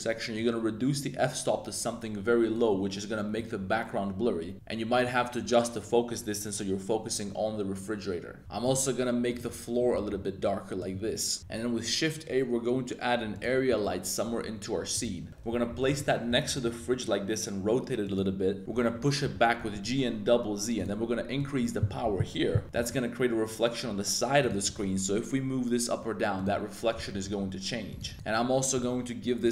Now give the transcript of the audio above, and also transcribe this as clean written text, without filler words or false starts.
section, you're going to reduce the f-stop to something very low, which is going to make the background blurry, and you might have to adjust the focus distance so you're focusing on the refrigerator. I'm also going to make the floor a little bit darker like this, and then with Shift A we're going to add an area light somewhere into our scene. We're going to place that next to the fridge like this and rotate it a little bit. We're going to push it back with G and double Z, and then we're going to increase the power here. That's going to create a reflection on the side of the screen, so if we move this up or down, that reflection is going to change. And I'm also going to give this